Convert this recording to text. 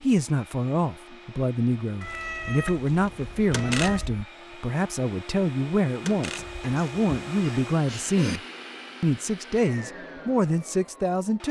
"He is not far off," replied the Negro, "and if it were not for fear of my master, perhaps I would tell you where at once, and I warrant you would be glad to see him. You need 6 days, more than 6,000 too."